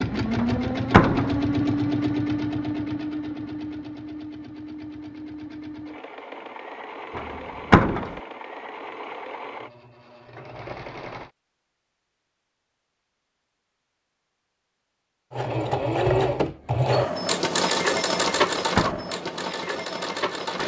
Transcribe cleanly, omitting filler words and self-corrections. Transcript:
(no speech)